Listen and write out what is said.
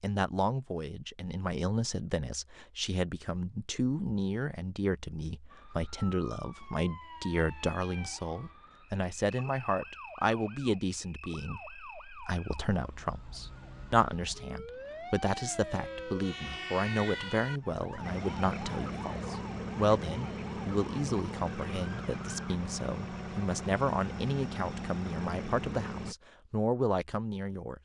In that long voyage, and in my illness at Venice, she had become too near and dear to me, my tender love, my dear darling soul, and I said in my heart, I will be a decent being. I will turn out trumps. Not understand, but that is the fact, believe me, for I know it very well, and I would not tell you false. Well then, you will easily comprehend that this being so, you must never on any account come near my part of the house, nor will I come near yours.